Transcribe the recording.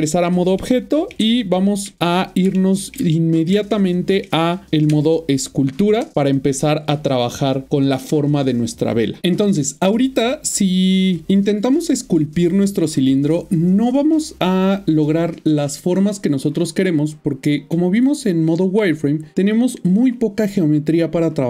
regresar a modo objeto y vamos a irnos inmediatamente a el modo escultura para empezar a trabajar con la forma de nuestra vela. Entonces, ahorita si intentamos esculpir nuestro cilindro, no vamos a lograr las formas que nosotros queremos porque, como vimos en modo wireframe, tenemos muy poca geometría para trabajar.